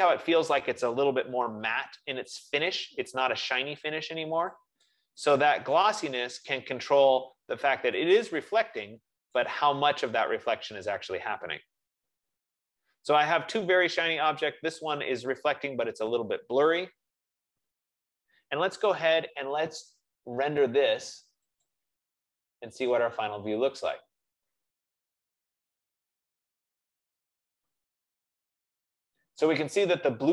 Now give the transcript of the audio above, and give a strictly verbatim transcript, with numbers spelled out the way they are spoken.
how it feels like it's a little bit more matte in its finish. It's not a shiny finish anymore. So that glossiness can control the fact that it is reflecting, but how much of that reflection is actually happening. So I have two very shiny objects. This one is reflecting, but it's a little bit blurry. And let's go ahead and let's render this and see what our final view looks like. So we can see that the blue